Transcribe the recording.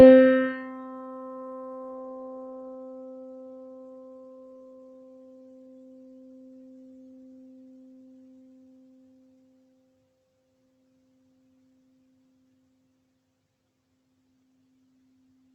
(no speech)